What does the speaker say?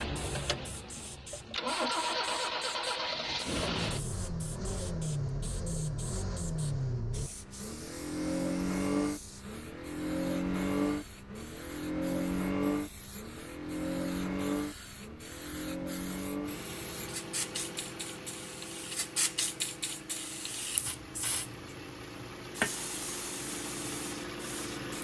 (no speech)